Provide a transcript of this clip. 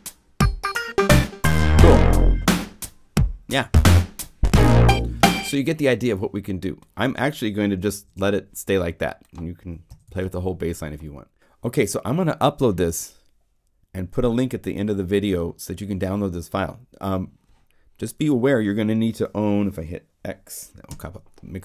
Cool. Yeah. So you get the idea of what we can do. I'm actually going to just let it stay like that. And you can play with the whole bass line if you want. Okay, so I'm going to upload this and put a link at the end of the video so that you can download this file. Just be aware you're going to need to own, if I hit X, that will pop up,